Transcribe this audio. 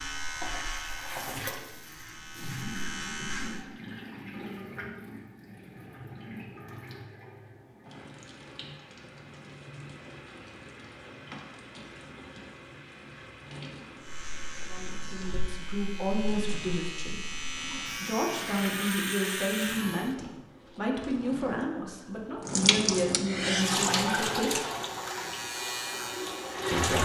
Grew almost diligent. George died in the year 1790. Might be new for Amos, but not nearly as new as his